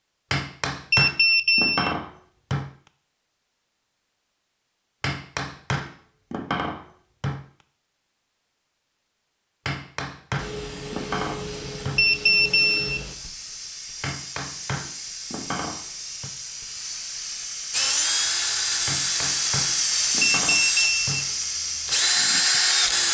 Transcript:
(no speech)